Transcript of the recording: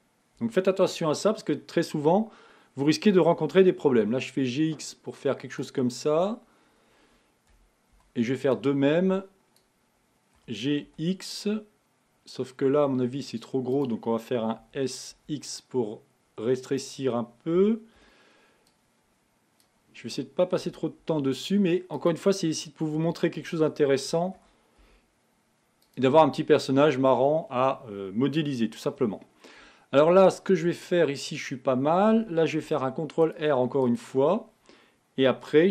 Donc faites attention à ça, parce que très souvent, vous risquez de rencontrer des problèmes. Là, je fais GX pour faire quelque chose comme ça. Et je vais faire de même. GX. Sauf que là, à mon avis, c'est trop gros. Donc on va faire un SX pour rétrécir un peu. Je vais essayer de ne pas passer trop de temps dessus. Mais encore une fois, c'est ici pour vous montrer quelque chose d'intéressant. Et d'avoir un petit personnage marrant à modéliser, tout simplement. Alors là, ce que je vais faire ici, je suis pas mal. Là, je vais faire un CTRL R encore une fois. Et après,